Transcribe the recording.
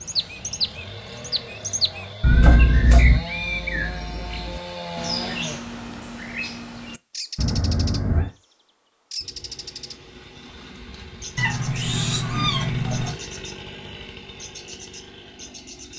(no speech)